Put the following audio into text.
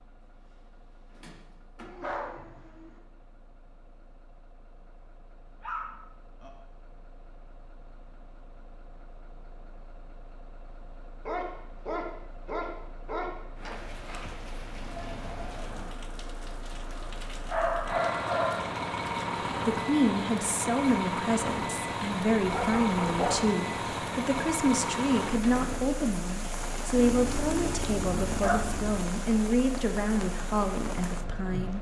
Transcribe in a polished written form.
The Queen had so many presents, and very fine ones too, that the Christmas tree could not hold them all, so they were put on the table before the throne and wreathed around with holly and with pine.